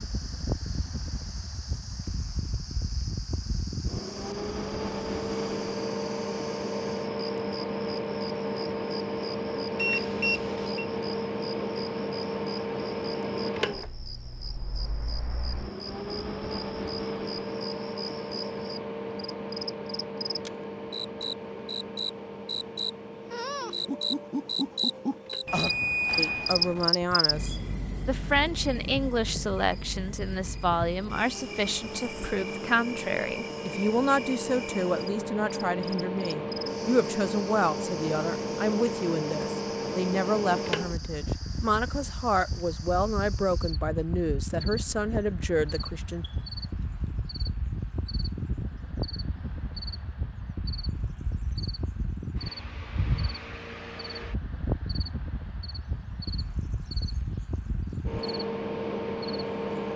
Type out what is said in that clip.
Romanianus. The French and English selections in this volume are sufficient to prove the contrary. If you will not do so too, at least do not try to hinder me. You have chosen well, said the other. I am with you in this. They never left the hermitage. Monica's heart was well nigh broken by the news that her son had abjured the Christian